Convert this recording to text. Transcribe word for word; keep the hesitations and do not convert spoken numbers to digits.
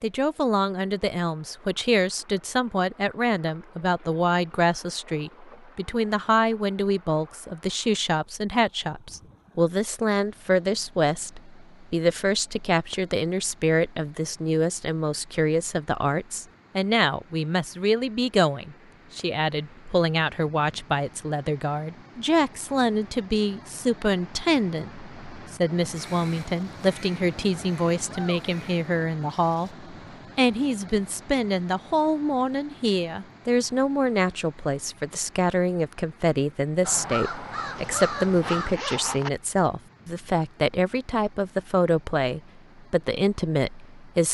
They drove along under the elms, which here stood somewhat at random about the wide, grassless street, between the high, windowy bulks of the shoe-shops and hat-shops. Will this land furthest west be the first to capture the inner spirit of this newest and most curious of the arts? And now we must really be going, she added, pulling out her watch by its leather guard. Jack's learning to be superintendent, said Missus Wilmington, lifting her teasing voice to make him hear her in the hall. And he's been spending the whole morning here. There's no more natural place for the scattering of confetti than this state, except the moving picture scene itself. The fact that every type of the photoplay, but the intimate, is